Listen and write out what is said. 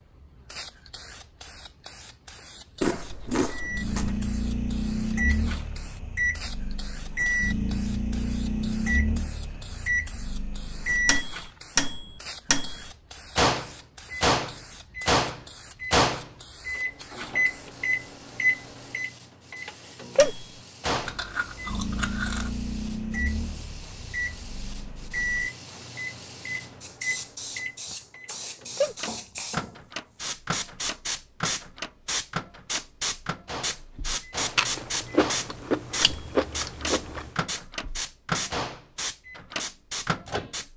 (no speech)